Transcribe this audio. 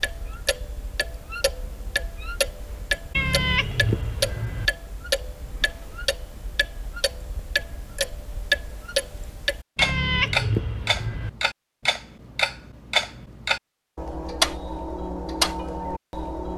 (no speech)